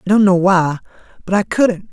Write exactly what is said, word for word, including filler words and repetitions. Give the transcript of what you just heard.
I don't know why, but I couldn't.